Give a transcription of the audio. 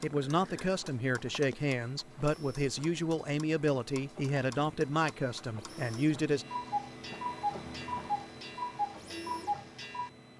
It was not the custom here to shake hands, but with his usual amiability, he had adopted my custom and used it as